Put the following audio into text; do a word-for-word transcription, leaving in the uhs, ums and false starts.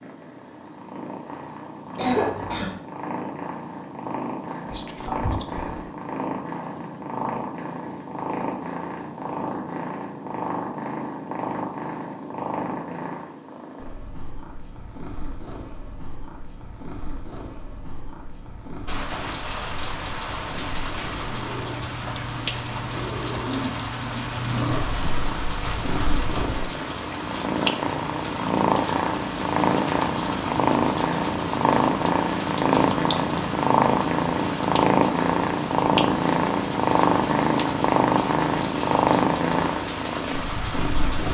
Mystery Forest.